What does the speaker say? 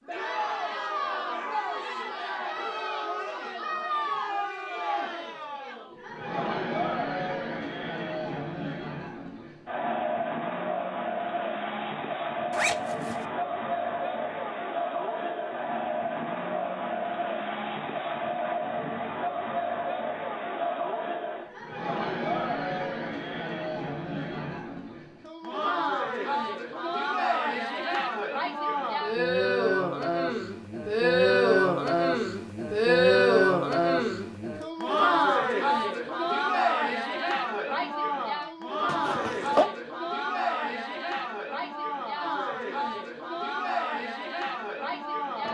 (no speech)